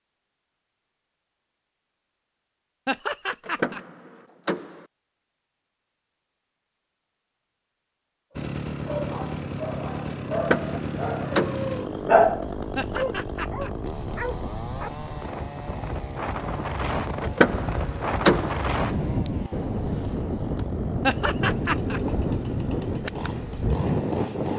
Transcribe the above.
(no speech)